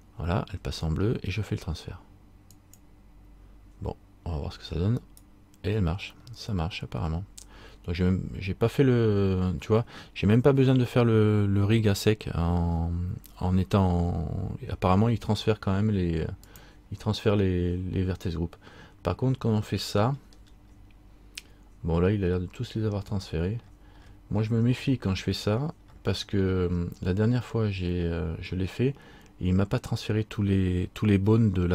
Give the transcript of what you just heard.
Voilà, elle passe en bleu et je fais le transfert. Bon, on va voir ce que ça donne. Et elle marche, ça marche apparemment. Donc j'ai pas fait le... Tu vois, j'ai même pas besoin de faire le rig à sec en étant... Apparemment il transfère quand même les... Il transfère les vertex group. Par contre quand on fait ça... Bon là il a l'air de tous les avoir transférés. Moi je me méfie quand je fais ça, parce que la dernière fois je l'ai fait, et il m'a pas transféré tous les bones de la